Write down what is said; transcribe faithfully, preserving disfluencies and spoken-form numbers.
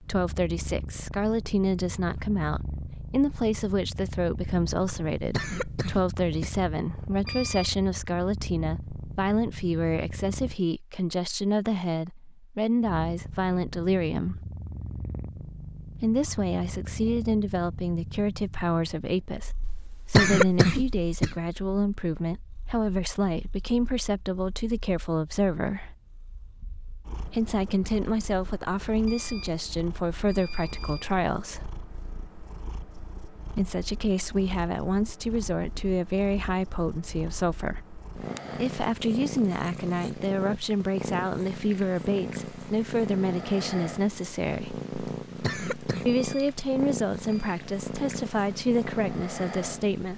twelve thirty-six. Scarlatina does not come out, in the place of which the throat becomes ulcerated. twelve thirty-seven. Retrocession of scarlatina, violent fever, excessive heat, congestion of the head, reddened eyes, violent delirium. In this way I succeeded in developing the curative powers of Apis, so that in a few days a gradual improvement, however slight, became perceptible to the careful observer. Hence I content myself with offering this suggestion for further practical trials. In such a case, we have at once to resort to a very high potency of sulfur. If, after using the aconite, the eruption breaks out and the fever abates, no further medication is necessary. Previously obtained results in practice testify to the correctness of this statement.